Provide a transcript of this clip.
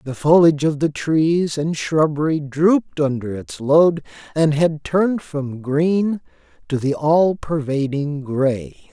The foliage of the trees and shrubbery drooped under its load and had turned from green to the all-pervading gray.